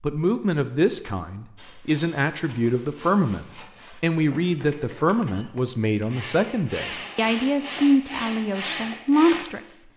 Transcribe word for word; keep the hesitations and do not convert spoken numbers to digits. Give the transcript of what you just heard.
But movement of this kind is an attribute of the firmament, and we read that the firmament was made on the second day. The idea seemed to Alyosha monstrous.